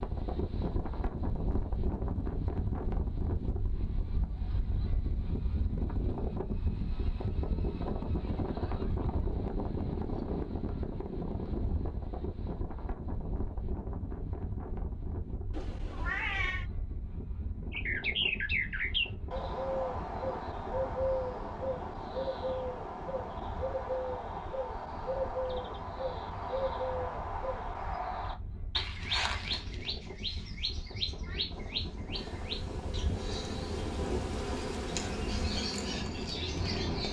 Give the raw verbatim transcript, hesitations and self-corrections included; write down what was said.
(no speech)